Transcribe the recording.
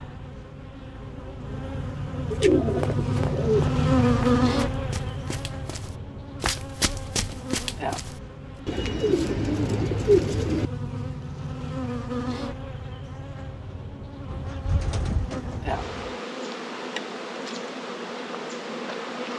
Ja. Ja.